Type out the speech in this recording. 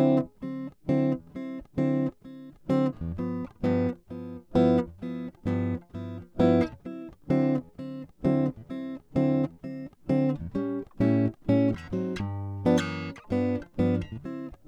(no speech)